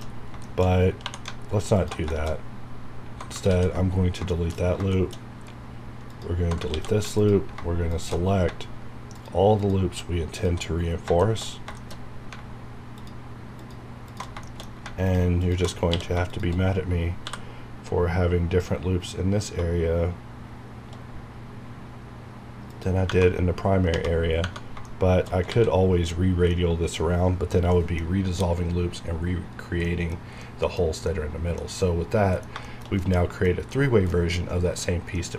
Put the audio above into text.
but let's not do that. Instead, I'm going to delete that loop. We're going to delete this loop. We're going to select all the loops we intend to reinforce. And you're just going to have to be mad at me for having different loops in this area than I did in the primary area. But I could always re-radial this around, but then I would be redissolving loops and recreating the holes that are in the middle. So with that, we've now created a three-way version of that same piece that